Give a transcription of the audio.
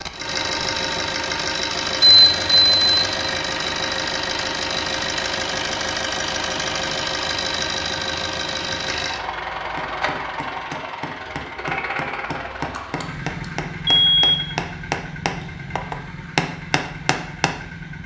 (no speech)